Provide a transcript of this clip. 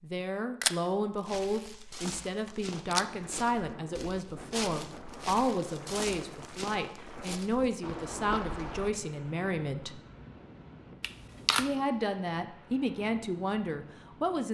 There, lo and behold, instead of being dark and silent as it was before, all was ablaze with light and noisy with the sound of rejoicing and merriment. When he had done that, he began to wonder what was